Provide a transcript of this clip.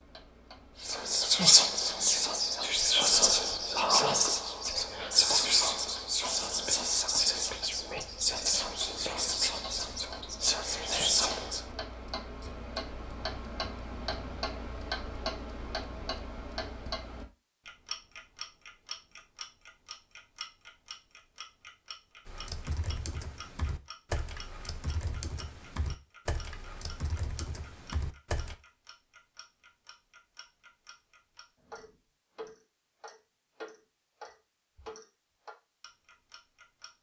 (no speech)